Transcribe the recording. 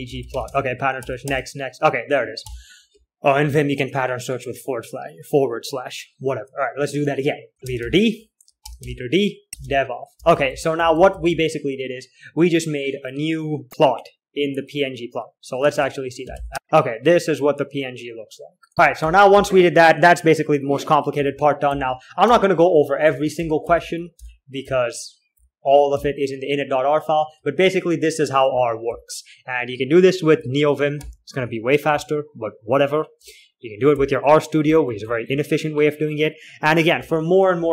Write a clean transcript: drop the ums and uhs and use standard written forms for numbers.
PG plot. Okay, pattern search. Next. Okay, there it is. Oh, in Vim you can pattern search with forward slash, whatever. All right, let's do that again. Leader D, dev off. Okay, so now what we basically did is we just made a new plot in the PNG plot. So let's actually see that. Okay, this is what the PNG looks like. All right, so now once we did that, that's basically the most complicated part done. Now, I'm not going to go over every single question because all of it is in the init.r file, but basically this is how R works. And you can do this with NeoVim. It's going to be way faster, but whatever. You can do it with your RStudio, which is a very inefficient way of doing it. And again, for more and more